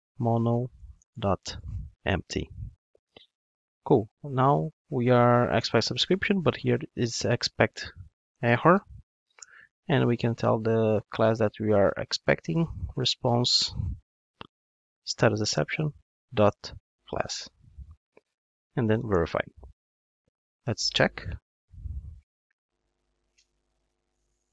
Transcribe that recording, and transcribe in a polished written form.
mono.empty. Cool. Now we are expect subscription, but here is expect error, and we can tell the class that we are expecting response status exception dot class, and then verify. Let's check.